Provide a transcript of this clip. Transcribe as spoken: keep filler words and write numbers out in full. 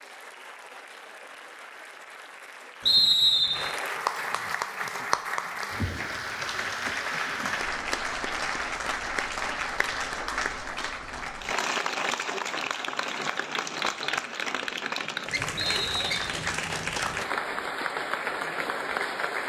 (no speech)